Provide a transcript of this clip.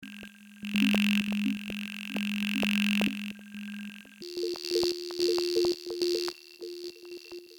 (no speech)